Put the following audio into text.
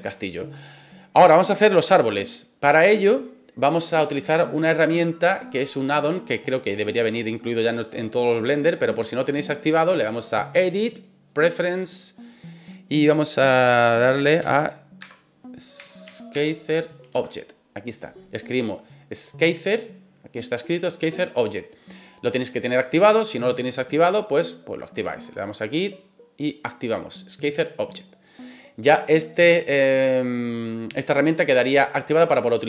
castillo. Ahora vamos a hacer los árboles. Para ello vamos a utilizar una herramienta que es un add-on que creo que debería venir incluido ya en todos los Blender, pero por si no tenéis activado le damos a Edit, Preference y vamos a darle a Skether Object. Aquí está, escribimos Skether, aquí está escrito Skether Object. Lo tenéis que tener activado, si no lo tenéis activado pues lo activáis. Le damos aquí y activamos Skether Object. Ya esta herramienta quedaría activada para poder utilizar